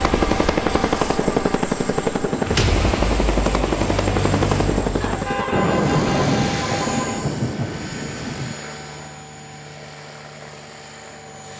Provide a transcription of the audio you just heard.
(no speech)